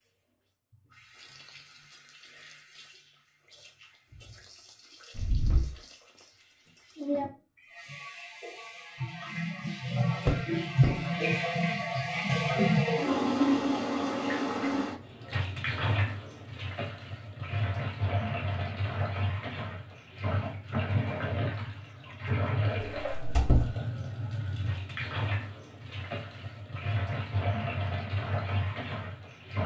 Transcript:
Yeah.